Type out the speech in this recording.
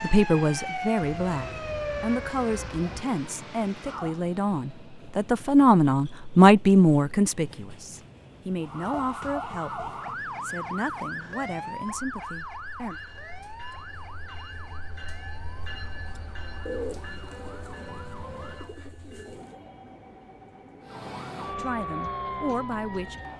The paper was very black, and the colors intense and thickly laid on, that the phenomenon might be more conspicuous. He made no offer of help, said nothing whatever in sympathy. Try them, or by which